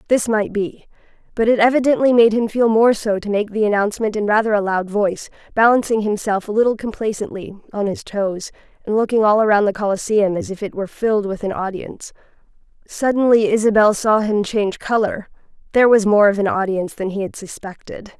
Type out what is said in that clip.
This might be, but it evidently made him feel more so to make the announcement in rather a loud voice, balancing himself a little complacently on his toes, and looking all around the Colosseum as if it were filled with an audience. Suddenly, Isabel saw him change color. There was more of an audience than he had suspected.